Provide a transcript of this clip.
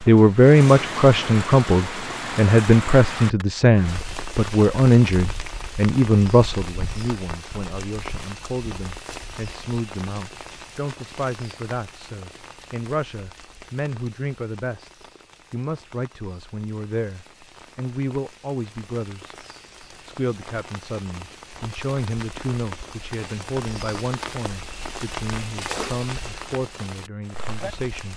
They were very much crushed and crumpled, and had been pressed into the sand, but were uninjured, and even rustled like new ones when Alyosha unfolded them and smoothed them out. Don't despise me for that, sir. In Russia, men who drink are the best. You must write to us when you are there, and we will always be brothers, squealed the captain suddenly, and showing him the 2 notes which he had been holding by one corner between his thumb and forefinger during the conversation.